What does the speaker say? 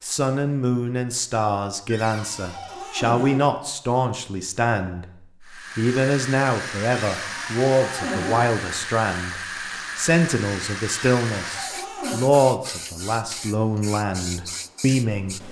Sun and moon and stars give answer. Shall we not staunchly stand, even as now forever, wards of the wilder strand, sentinels of the stillness, lords of the last lone land, dreaming